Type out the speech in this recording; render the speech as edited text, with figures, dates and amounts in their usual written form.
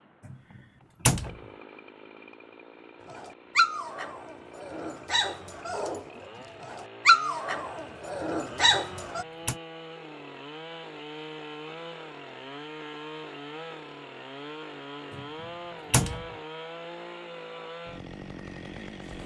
(no speech)